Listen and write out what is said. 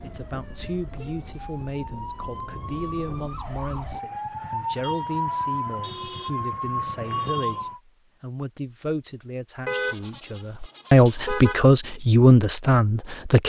It's about two beautiful maidens called Cordelia Montmorency and Geraldine Seymour, who lived in the same village and were devotedly attached to each other. Because, you understand, the